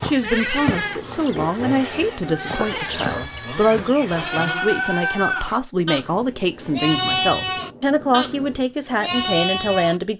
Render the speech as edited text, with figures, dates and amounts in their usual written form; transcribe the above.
She has been promised so long, and I hate to disappoint the child, but our girl left last week, and I cannot possibly make all the cakes and things myself." 10 o'clock he would take his hat and cane and tell Anne to be